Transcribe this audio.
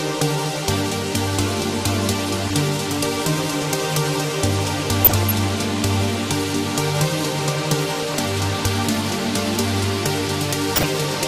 (no speech)